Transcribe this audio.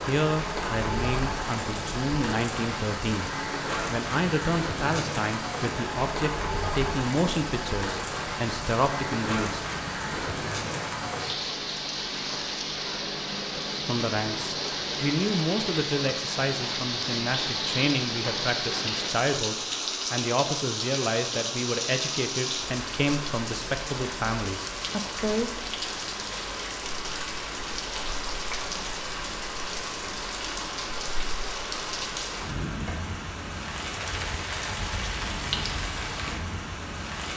Here I remained until June 1913, when I returned to Palestine with the object of taking motion pictures and stereopticon views from the ranks. We knew most of the drill exercises from the gymnastic training we had practiced since childhood, and the officers realized that we were educated and came from respectable families. Of course,